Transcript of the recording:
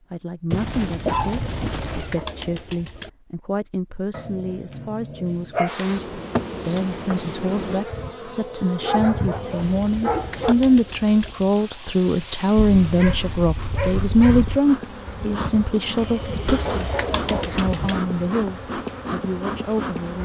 "I'd like nothing better, sir," he said cheerfully, and quite impersonally as far as June was concerned. There he sent his horse back, slept in the shanty till morning, and then the train crawled through a towering bench of rock. Dave was merely drunk. He had simply shot off his pistol. There was no harm in the hills, if you watch over her